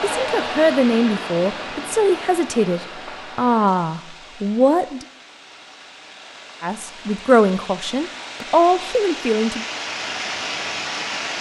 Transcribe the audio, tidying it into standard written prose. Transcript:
He seemed to have heard the name before, but still he hesitated. What? Asked with growing caution, all human feeling to